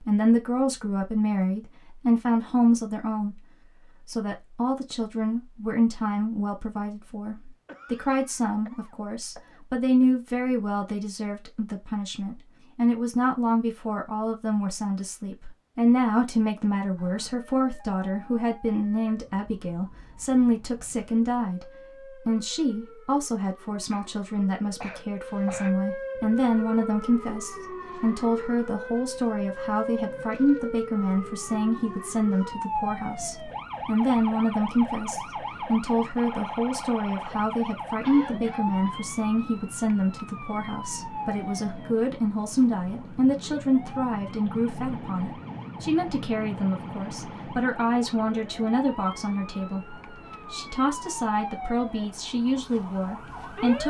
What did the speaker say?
And then the girls grew up and married and found homes of their own, so that all the children were in time well provided for. They cried some, of course, but they knew very well they deserved the punishment, and it was not long before all of them were sound asleep. And now, to make the matter worse, her fourth daughter, who had been named Abigail, suddenly took sick and died, and she also had 4 small children that must be cared for in some way. And then one of them confessed and told her the whole story of how they had frightened the baker man for saying he would send them to the poorhouse. And then one of them confessed and told her the whole story of how they had frightened the baker man for saying he would send them to the poorhouse. But it was a good and wholesome diet, and the children thrived and grew fat upon it. She meant to carry them, of course, but her eyes wandered to another box on her table. She tossed aside the pearl beads she usually wore and took